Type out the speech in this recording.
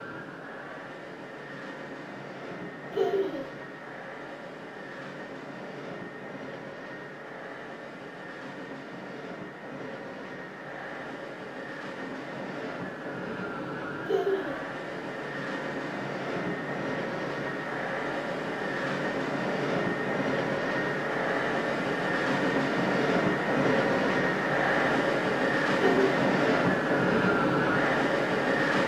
(no speech)